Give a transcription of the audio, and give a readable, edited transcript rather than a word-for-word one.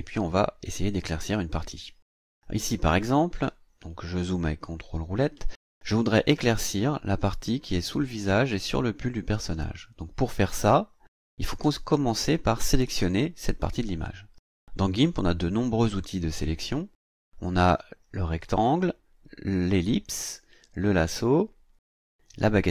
et puis on va essayer d'éclaircir une partie. Ici par exemple, donc je zoome avec CTRL roulette, je voudrais éclaircir la partie qui est sous le visage et sur le pull du personnage. Donc pour faire ça, il faut commencer par sélectionner cette partie de l'image. Dans GIMP, on a de nombreux outils de sélection. On a le rectangle, l'ellipse, le lasso, la baguette